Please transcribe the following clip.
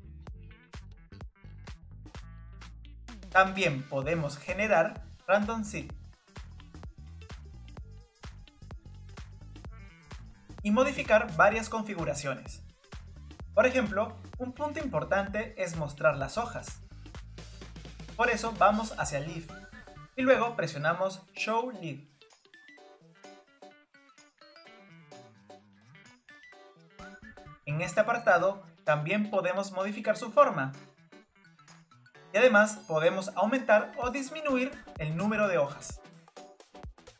También podemos generar random seed y modificar varias configuraciones. Por ejemplo, un punto importante es mostrar las hojas. Por eso vamos hacia Leaf y luego presionamos Show Leaf. En este apartado también podemos modificar su forma. Y además podemos aumentar o disminuir el número de hojas.